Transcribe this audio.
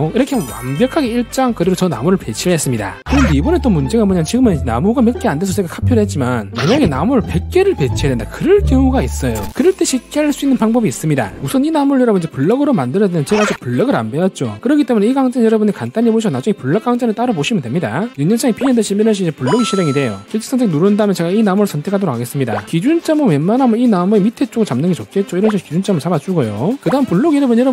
이렇게 완벽하게 일정 거리로 저 나무를 배치를 했습니다. 그런데 이번에 또 문제가 뭐냐면 지금은 나무가 몇 개 안 돼서 제가 카피를 했지만 만약에 나무를 100개를 배치해야 된다 그럴 경우가 있어요. 그럴 때 쉽게 할 수 있는 방법이 있습니다. 우선 이 나무를 여러분 이제 블럭으로 만들어야 되는 제가 아직 블럭을 안 배웠죠. 그렇기 때문에 이 강좌는 여러분이 간단히 보셔서 나중에 블럭 강좌를 따로 보시면 됩니다. 영상이 비행대 시뮬레이션 이제 블럭이 실행이 돼요. 실제 선택 누른 다음에 제가 이 나무를 선택하도록 하겠습니다. 기준점은 웬만하면 이 나무의 밑에 쪽을 잡는 게 좋겠죠. 이런 식으로 기준점을 잡아주고요. 그 다음 블럭 이름은 여러분